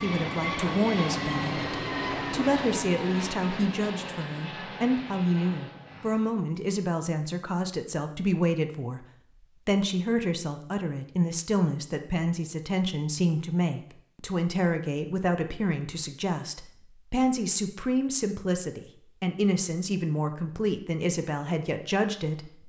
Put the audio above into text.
He would have liked to warn Isabel of it, to let her see at least how he judged for her, and how he knew. For a moment Isabel's answer caused itself to be waited for. Then she heard herself utter it in the stillness that Pansy's attention seemed to make, to interrogate without appearing to suggest. Pansy's supreme simplicity, and innocence even more complete than Isabel had yet judged it,